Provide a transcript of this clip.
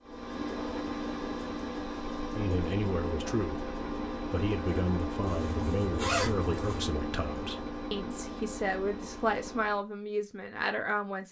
Anything anywhere was true, but he had begun to find the manual terribly irksome at times. He said with a slight smile of amusement at her own once